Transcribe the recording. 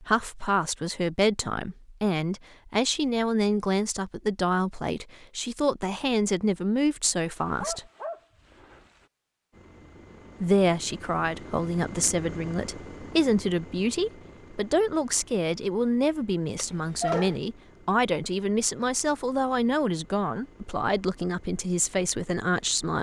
1:30 was her bedtime, and, as she now and then glanced up at the dial plate, she thought the hands had never moved so fast. "There," she cried, holding up the severed ringlet. "Isn't it a beauty? But don't look scared, it will never be missed among so many. I don't even miss it myself, although I know it is gone," replied, looking up into his face with an arch smile.